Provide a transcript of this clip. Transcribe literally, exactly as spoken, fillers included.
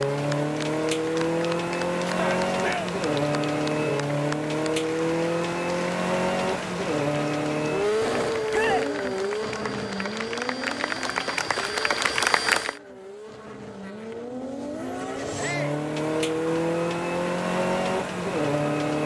(no speech)